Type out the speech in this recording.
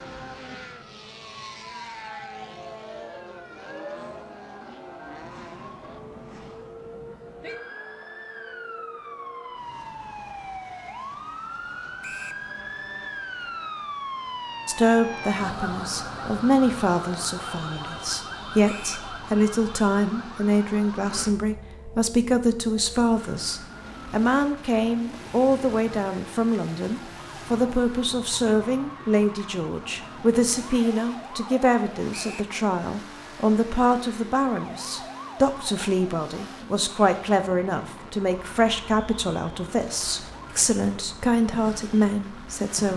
Disturb the happiness of many fathers or families. Yet a little time, and Adrian Glastonbury must be gathered to his fathers. A man came all the way down from London for the purpose of serving Lady George with a subpoena to give evidence at the trial on the part of the Baroness. Dr. Fleabody was quite clever enough to make fresh capital out of this. Excellent, kind-hearted men, said Sir